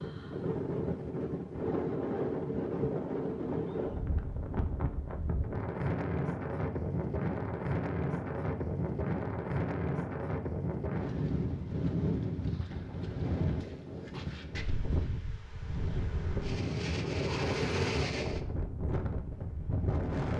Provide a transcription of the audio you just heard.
(no speech)